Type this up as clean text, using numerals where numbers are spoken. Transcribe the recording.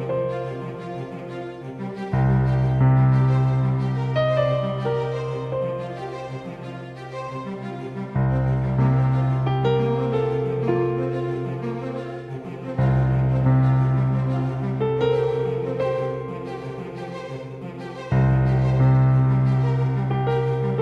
(no speech)